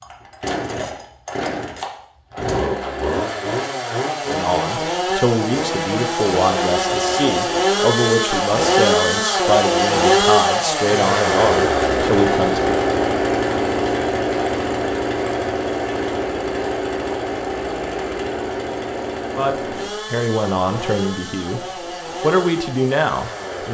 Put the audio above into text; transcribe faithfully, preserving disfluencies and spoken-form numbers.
On, till we reach the beautiful waterless the sea, over which we must sail in spite of wind and tide, straight on and on, till we come to But, Harry went on, turning to Hugh, what are we to do now?